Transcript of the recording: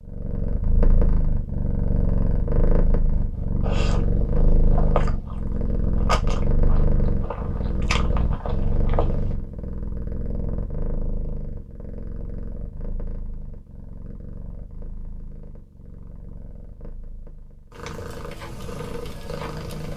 (no speech)